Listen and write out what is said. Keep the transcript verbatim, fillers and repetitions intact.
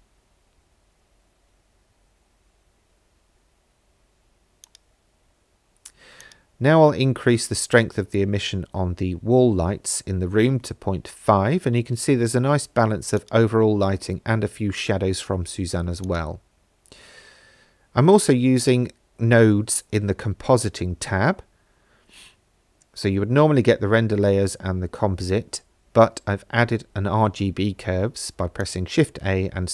Now I'll increase the strength of the emission on the wall lights in the room to zero point five, and you can see there's a nice balance of overall lighting and a few shadows from Suzanne as well. I'm also using nodes in the compositing tab. So you would normally get the render layers and the composite, but I've added an R G B curves by pressing Shift A and